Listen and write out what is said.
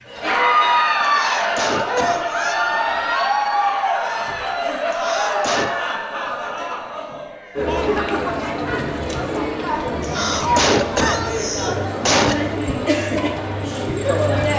(no speech)